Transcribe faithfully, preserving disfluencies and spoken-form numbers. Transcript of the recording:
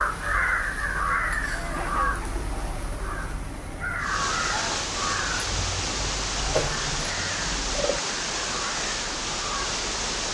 (no speech)